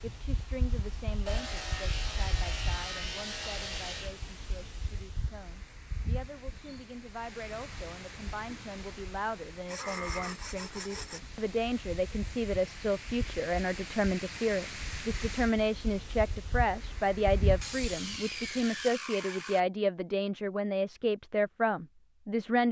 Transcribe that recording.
If two strings of the same length are stitched side by side and one set in vibration so as to produce tone, the other will soon begin to vibrate also, and the combined tone will be louder than if only one string produced it. The danger, they conceive it as still future and are determined to fear it. This determination is checked afresh by the idea of freedom, which became associated with the idea of the danger when they escaped therefrom. This renders